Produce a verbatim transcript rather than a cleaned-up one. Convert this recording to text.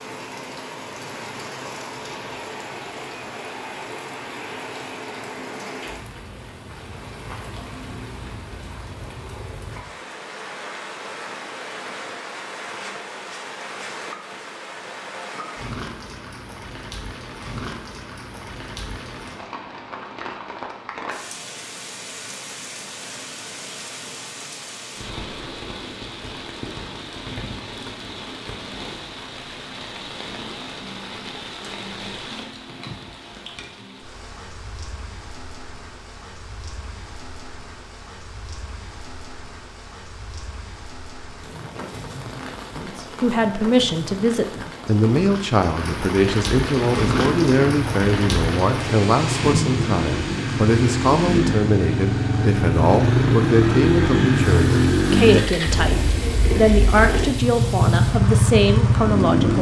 Who had permission to visit them. And the male child of the predaceous interval is ordinarily fairly low-marked and lasts for some time, but it is commonly terminated, if at all, with the attainment of maturity. Archaic in type, then the arctogeal fauna of the same chronological